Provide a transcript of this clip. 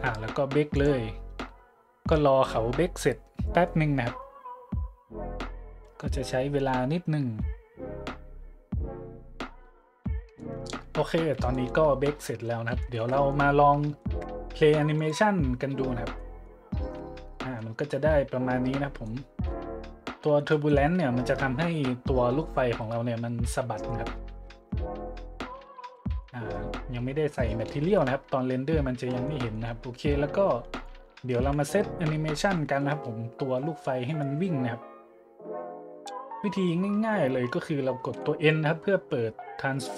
แล้วก็เบคเลยก็รอเขาเบคเสร็จแป๊บหนึ่งนะครับก็จะใช้เวลานิดหนึ่งโอเคตอนนี้ก็เบคเสร็จแล้วนะครับเดี๋ยวเรามาลอง play animation กันดูนะครับมันก็จะได้ประมาณนี้นะผมตัว turbulence เนี่ยมันจะทำให้ตัวลูกไฟของเราเนี่ยมันสะบัดนะครับยังไม่ได้ใส่ material นะครับตอนเรนเดอร์มันจะยังไม่เห็นนะครับโอเคแล้วก็เดี๋ยวเรามาเซต animation กันนะครับผมตัวลูกไฟให้มันวิ่งนะครับวิธีง่ายๆเลยก็คือเรากดตัว N นะครับเพื่อเปิด transform